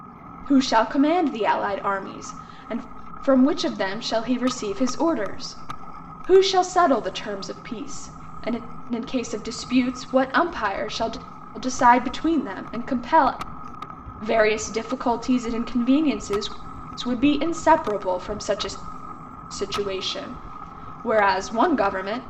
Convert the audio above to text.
Who shall command the allied armies, and from which of them shall he receive his orders? Who shall settle the terms of peace, and in case of disputes, what umpire shall decide between them and compel? Various difficulties and inconveniences would be inseparable from such a situation, whereas one government